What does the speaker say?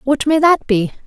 What may that be?